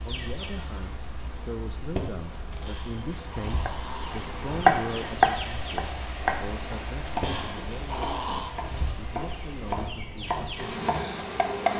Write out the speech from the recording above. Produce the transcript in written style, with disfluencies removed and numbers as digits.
On the other hand, there was no doubt that in this case, the strong will of the teacher or suggestion in the very did not allow it to feel sufficient.